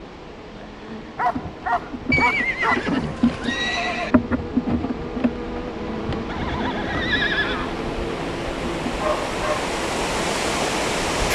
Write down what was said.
(no speech)